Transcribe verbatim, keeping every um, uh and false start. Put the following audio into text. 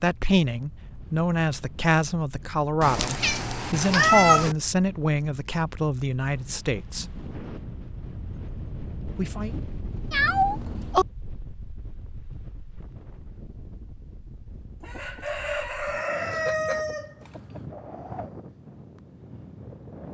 That painting, known as the Chasm of the Colorado, is in a hall in the Senate wing of the Capitol of the United States. We fight. Oh.